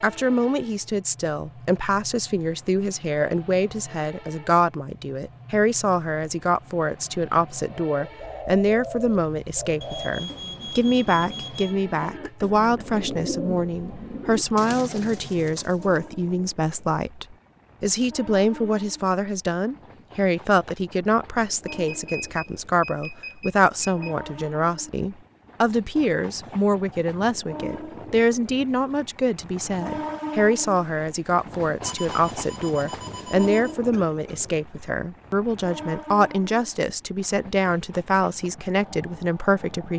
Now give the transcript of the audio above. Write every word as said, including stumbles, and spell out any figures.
After a moment he stood still and passed his fingers through his hair and waved his head as a god might do it. Harry saw her as he got forwards to an opposite door, and there for the moment escaped with her. Give me back, give me back, the wild freshness of morning. Her smiles and her tears are worth evening's best light. Is he to blame for what his father has done? Harry felt that he could not press the case against Captain Scarborough without some want of generosity. Of the peers, more wicked and less wicked, there is indeed not much good to be said. Harry saw her as he got forwards to an opposite door, and there for the moment escaped with her. Verbal judgment ought in justice to be set down to the fallacies connected with an imperfect appreciation